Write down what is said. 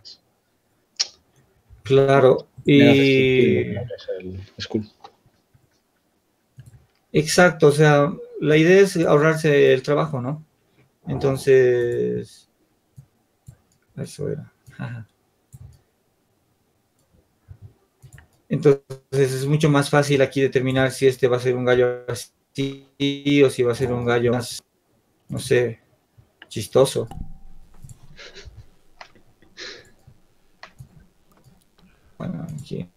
Claro. Y... es cool. Exacto, o sea, la idea es ahorrarse el trabajo, ¿no? Entonces, eso era. Ajá. Entonces es mucho más fácil aquí determinar si este va a ser un gallo así o si va a ser un gallo más, no sé, chistoso. Bueno, aquí.